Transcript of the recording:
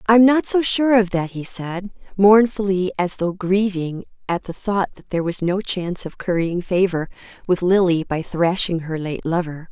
"I'm not so sure of that," he said, mournfully as though grieving at the thought that there was no chance of currying favor with Lily by thrashing her late lover.